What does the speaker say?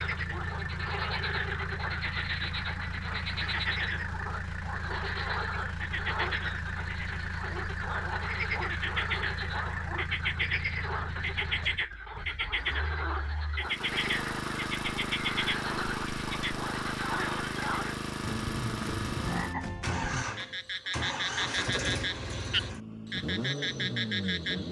(no speech)